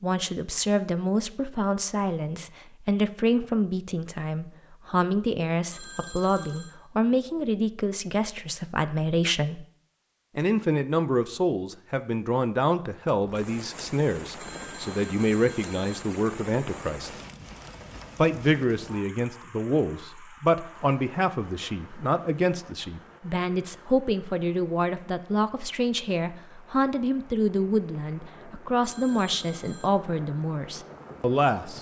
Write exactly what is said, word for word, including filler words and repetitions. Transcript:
one should observe the most profound silence and refrain from beating time, humming the airs, applauding, or making ridiculous gestures of admiration. An infinite number of souls have been drawn down to hell by these snares, so that you may recognize the work of Antichrist. Fight vigorously against the wolves, but on behalf of the sheep, not against the sheep. Bandits, hoping for the reward of that lock of strange hair, hunted him through the woodland, across the marshes, and over the moors. Alas,